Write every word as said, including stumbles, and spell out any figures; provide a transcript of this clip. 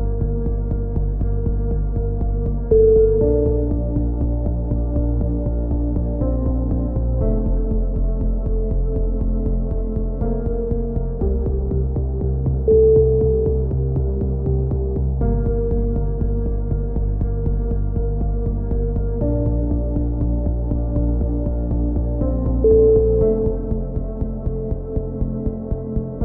(no speech)